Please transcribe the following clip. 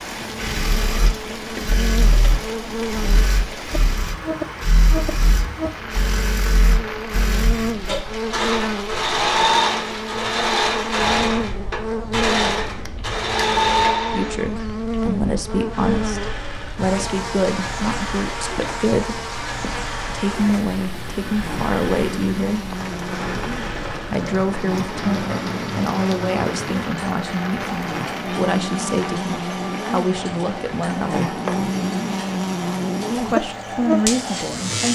And let us be honest. Let us be good, not brutes, but good. Take me away, take me far away, do you hear? I drove here with Timothy, and all the way I was thinking how I should meet him, what I should say to him, how we should look at one another. Questions are unreasonable and